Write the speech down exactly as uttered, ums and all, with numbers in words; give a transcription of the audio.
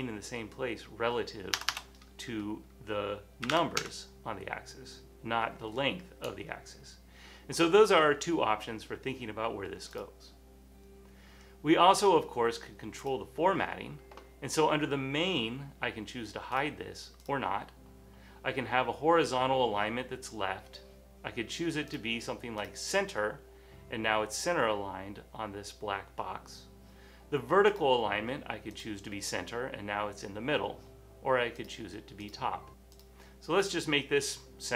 in the same place relative to the numbers on the axis, not the length of the axis. And so those are our two options for thinking about where this goes. We also, of course, can control the formatting. And so under the main, I can choose to hide this or not. I can have a horizontal alignment that's left. I could choose it to be something like center, and now it's center aligned on this black box. The vertical alignment, I could choose to be center, and now it's in the middle, or I could choose it to be top. So let's just make this center.